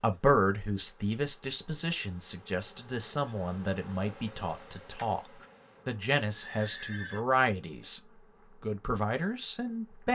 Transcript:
A bird whose thievish disposition suggested to someone that it might be taught to talk. The genus has 2 varieties, good providers and bad